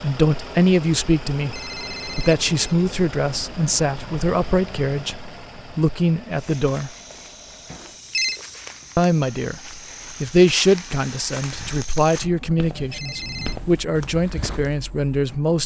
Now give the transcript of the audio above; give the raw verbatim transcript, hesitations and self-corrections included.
and don't any of you speak to me." With that she smoothed her dress and sat with her upright carriage, looking at the door. "Time, my dear, if they should condescend to reply to your communications, which our joint experience renders most